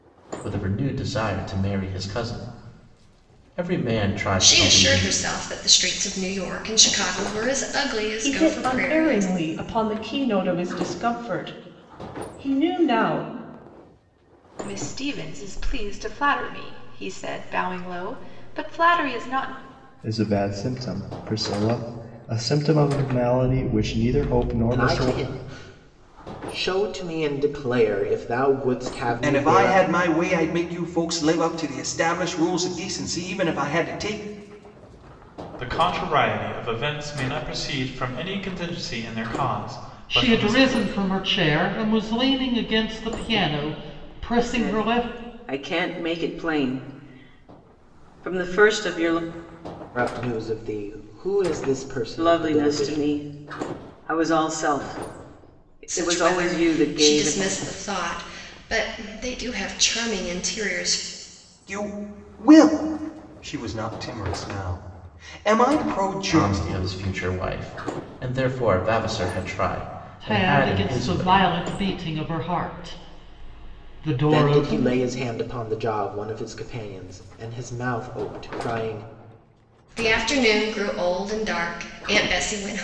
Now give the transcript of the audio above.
with a renewed desire to marry his cousin. Every man tried She assured herself that the streets of New York and Chicago were as ugly as Gopher Prairie. He hit unerringly upon the keynote of his discomfort. He knew now. Miss Stevens is pleased to flatter me, he said, bowing low, but flattery is a bad symptom, Priscilla, a symptom of a malady which neither hope nor Show to me and declare if thou wouldst have me. And if I had my way, I'd make you folks live up to the established rules of decency, even if I had to take. The contrariety of events may not proceed from any contingency in their cause. She had risen from her chair and was leaning against the piano, pressing her left. I can't make it plain. From the first of your rough news of thee, who is this person? Loveliness to me. I was all self. It was always you that gave. She dismissed the thought, but they do have charming interiors. You will. She was not timorous now. Am I pro-honesty of his future wife, and therefore Vavasor had tried. Hand against the violent beating of her heart. The door opened. Then did he lay his hand upon the jaw of one of his companions, and his mouth opened, crying. The afternoon grew old and dark. Aunt Bessie went